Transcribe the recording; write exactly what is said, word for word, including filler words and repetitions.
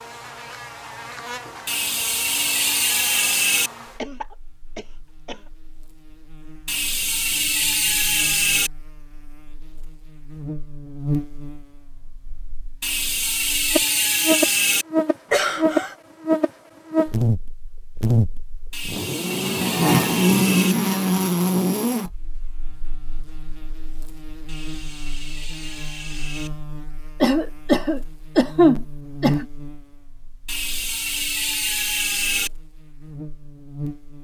(no speech)